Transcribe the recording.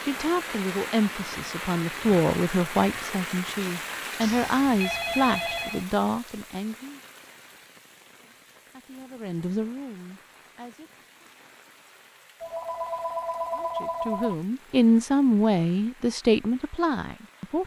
She tapped a little emphasis upon the floor with her white satin shoe, and her eyes flashed with a dark and angry at the other end of the room, as if to whom, in some way, the statement applied.